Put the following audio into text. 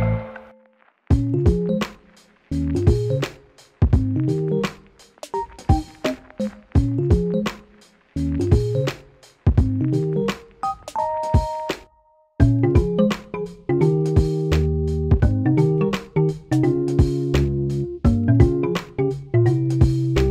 (no speech)